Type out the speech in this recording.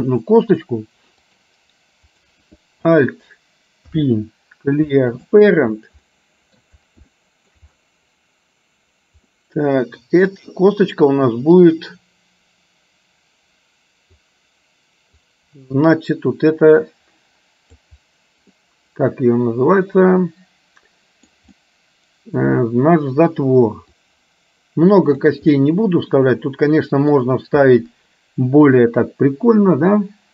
одну косточку. Alt P Clear Parent. Так, эта косточка у нас будет, значит, вот это, как ее называется, наш затвор. Много костей не буду вставлять. Тут, конечно, можно вставить более так прикольно, да.